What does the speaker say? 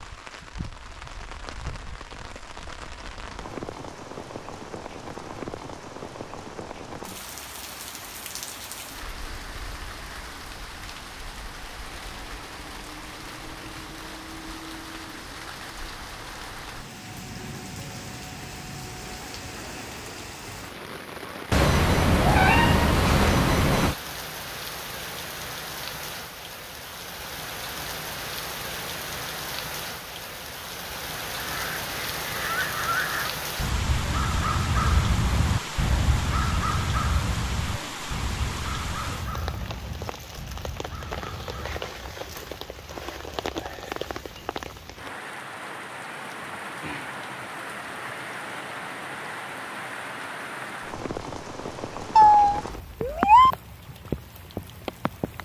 (no speech)